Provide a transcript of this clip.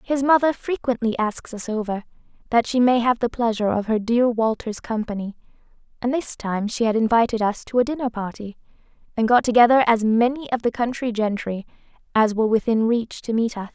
His mother frequently asks us over, that she may have the pleasure of her dear Walter's company, and this time she had invited us to a dinner party, and got together as many of the country gentry as were within reach to meet us.